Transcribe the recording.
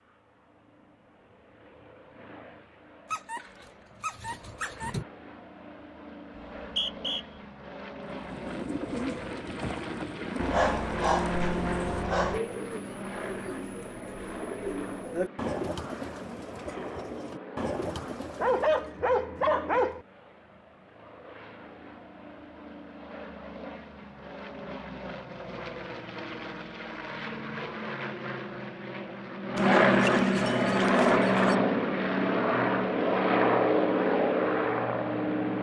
(no speech)